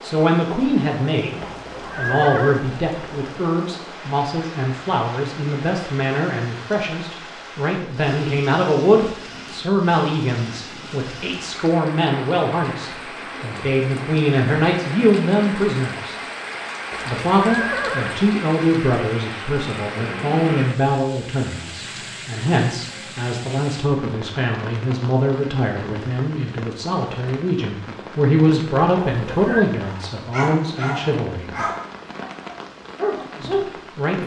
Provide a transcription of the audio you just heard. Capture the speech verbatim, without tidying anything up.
So when the queen had made, and all were bedecked with herbs, mosses, and flowers in the best manner and freshest, right then came out of a wood Sir Maleagans, with eight score men well harnessed, and bade the queen and her knights yield them prisoners. The father and two elder brothers of Percival had fallen in battle tournaments, and hence, as the last hope of his family, his mother retired with him into a solitary region, where he was brought up in total ignorance of arms and chivalry. So, right